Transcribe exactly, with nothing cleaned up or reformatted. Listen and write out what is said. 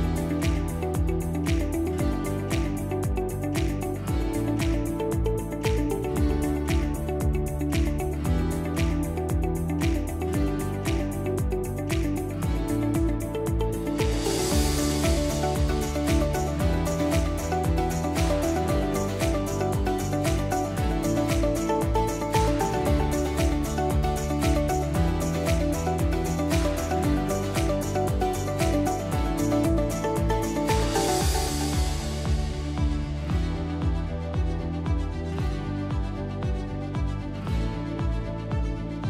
(no speech)